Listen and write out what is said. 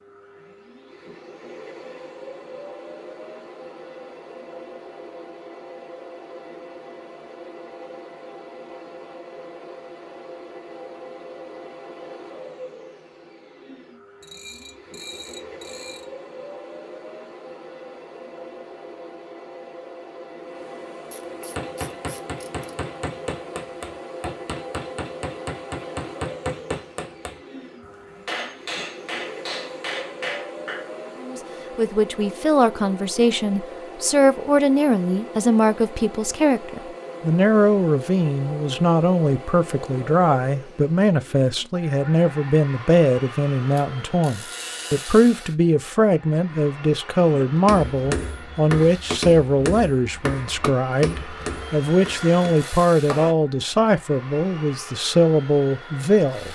With which we fill our conversation serve ordinarily as a mark of people's character. The narrow ravine was not only perfectly dry, but manifestly had never been the bed of any mountain torrent. It proved to be a fragment of discolored marble on which several letters were inscribed, of which the only part at all decipherable was the syllable vil.